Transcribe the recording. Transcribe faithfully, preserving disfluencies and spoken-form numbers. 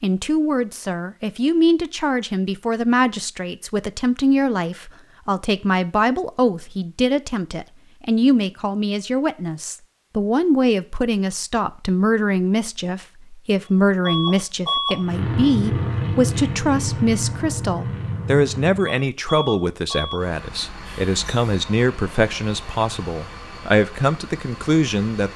In two words, sir, if you mean to charge him before the magistrates with attempting your life, I'll take my Bible oath he did attempt it, and you may call me as your witness. The one way of putting a stop to murdering mischief, if murdering mischief it might be, was to trust Miss Cristal. There is never any trouble with this apparatus. It has come as near perfection as possible. I have come to the conclusion that